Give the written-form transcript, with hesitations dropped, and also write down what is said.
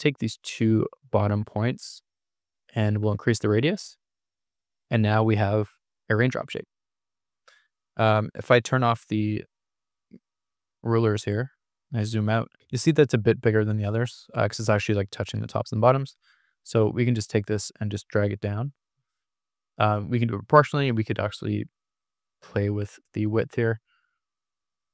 take these two bottom points and we'll increase the radius. And now we have a raindrop shape. If I turn off the rulers here, I zoom out, you see that's a bit bigger than the others because it's actually like touching the tops and bottoms. So we can just take this and just drag it down. We can do it proportionally. We could actually play with the width here.